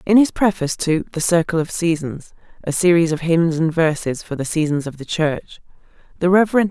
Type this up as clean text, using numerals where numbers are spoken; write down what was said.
In his preface to The Circle of Seasons, a series of hymns and verses for the seasons of the Church, the Reverend